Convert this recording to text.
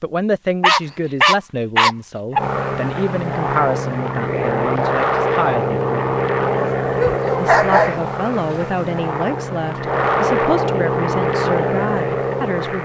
But when the thing which is good is less noble in the soul, then even in comparison with that the intellect is higher than it. The sloth of a fellow without any legs left is supposed to represent Sir Guy. Matters were